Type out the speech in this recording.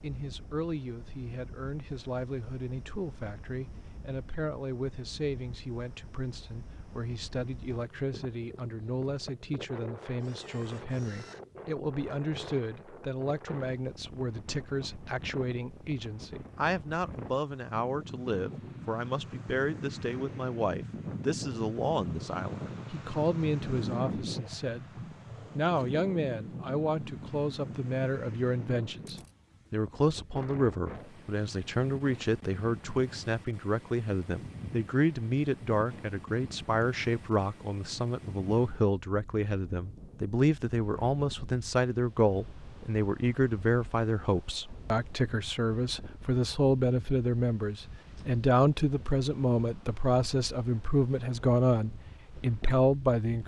In his early youth, he had earned his livelihood in a tool factory, and apparently with his savings he went to Princeton, where he studied electricity under no less a teacher than the famous Joseph Henry. It will be understood that electromagnets were the ticker's actuating agency. I have not above an hour to live, for I must be buried this day with my wife. This is the law on this island. He called me into his office and said, "Now, young man, I want to close up the matter of your inventions." They were close upon the river, but as they turned to reach it, they heard twigs snapping directly ahead of them. They agreed to meet at dark at a great spire-shaped rock on the summit of a low hill directly ahead of them. They believed that they were almost within sight of their goal, and they were eager to verify their hopes. Ticker service for the sole benefit of their members, and down to the present moment the process of improvement has gone on, impelled by the